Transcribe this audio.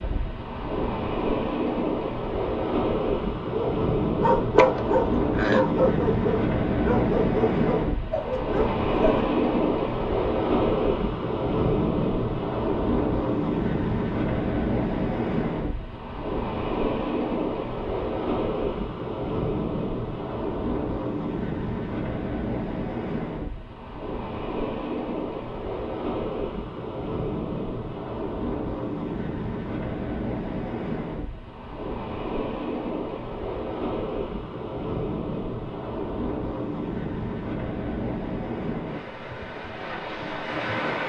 (no speech)